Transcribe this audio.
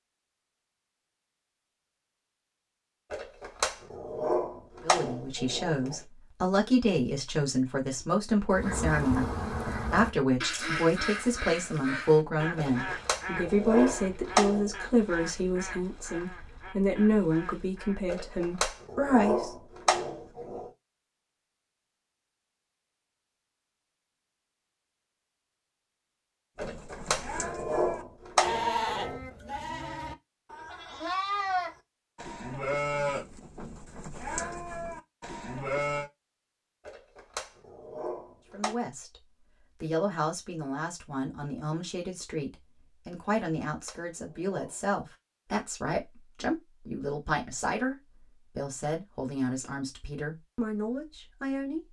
Which he shows, a lucky day is chosen for this most important ceremony, after which the boy takes his place among full-grown men. And everybody said that he was as clever as he was handsome, and that no one could be compared to him. Rise! From the west, the yellow house being the last one on the elm-shaded street, and quite on the outskirts of Beulah itself. That's right, Jump, you little pint of cider, Bill said, holding out his arms to Peter. My knowledge, Ione?